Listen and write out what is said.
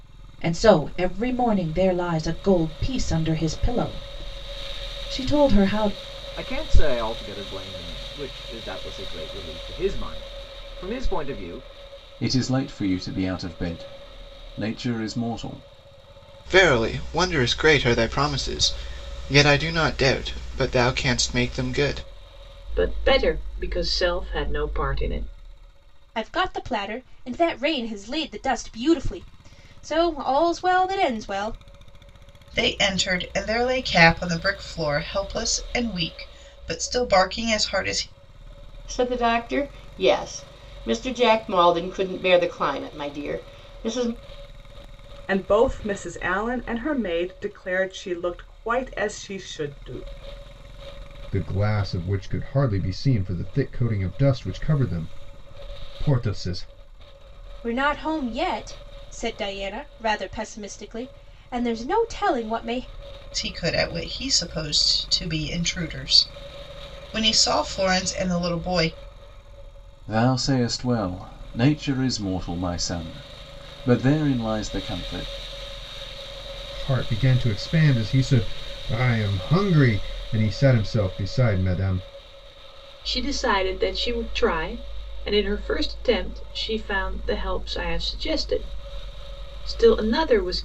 And so every morning there lies a gold piece under his pillow. She told her how... I can't say I altogether blame him, which is doubtless a great relief to his mind. From his point of view... It is late for you to be out of bed. Nature is mortal. Verily, wondrous great are thy promises. Yet I do not doubt, but thou canst make them good. But better, because self had no part in it. I've got the platter, and that rain has laid the dust beautifully. So all's well that ends well. They entered, and there lay Cap on the brick floor, helpless and weak, but still barking as hard as he... Said the doctor, yes. Mr. Jack Maldon couldn't bear the climate, my dear. And both Mrs. Allen and her maid declared she looked quite as she should do. The glass of which could hardly be seen for the thick coating of dust which covered them. Porthos says, "We're not home yet," said Diana, rather pessimistically, "and there's no telling what may..." He could at what he supposed to be intruders. When he saw Florence and the little boy, "Thou sayest well, nature is mortal, my son, but therein lies the comfort." Heart began to expand as he said, "I am hungry," and he sat himself beside Madame. She decided that she would try, and in her first attempt she found the helps I have suggested. Still another was